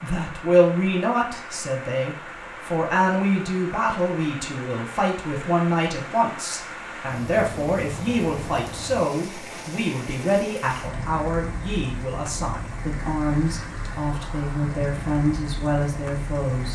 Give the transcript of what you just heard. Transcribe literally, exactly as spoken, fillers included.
That will we not, said they, for an we do battle we two will fight with one knight at once, and therefore if ye will fight so, we will be ready at what hour ye will assign. With arms oft they would their friends as well as their foes.